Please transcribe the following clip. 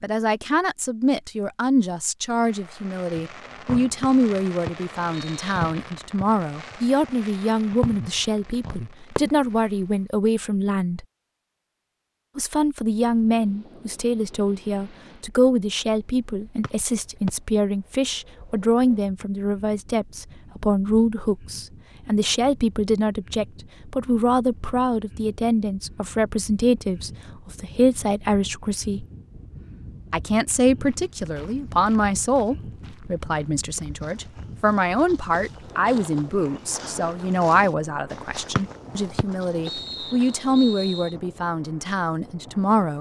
But as I cannot submit your unjust charge of humility, will you tell me where you are to be found in town, and tomorrow?" The ordinary young woman of the Shell people did not worry when away from land. It was fun for the young men, whose tale is told here, to go with the Shell people and assist in spearing fish or drawing them from the river's depths upon rude hooks. And the Shell people did not object, but were rather proud of the attendance of representatives of the hillside aristocracy. "I can't say particularly, upon my soul," replied Mr. St. George. "For my own part, I was in boots, so you know I was out of the question." Of humility, will you tell me where you are to be found in town, and tomorrow